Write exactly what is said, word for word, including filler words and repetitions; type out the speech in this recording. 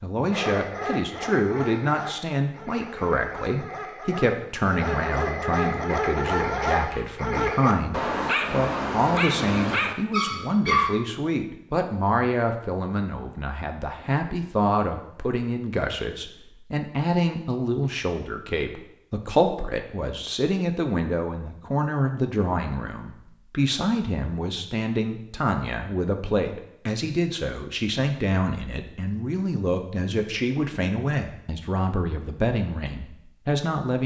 Elisha, it is true, did not stand quite correctly. He kept turning around, trying to look at his little jacket from behind. But all the same, he was wonderfully sweet. But Marya Philimonovna had the happy thought of putting in gussets and adding a little shoulder cape. The culprit was sitting at the window in the corner of the drawing room. Beside him was standing Tanya with a plate. As he did so, she sank down in it and really looked as if she would faint away. Robbery of the betting ring. Has not Levin